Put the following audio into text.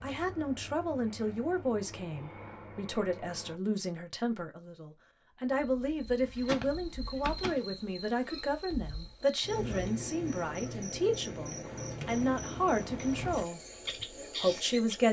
I had no trouble until your boys came," retorted Esther, losing her temper a little. "And I believe that if you were willing to cooperate with me that I could govern them. The children seem bright and teachable and not hard to control." Hoped she was getting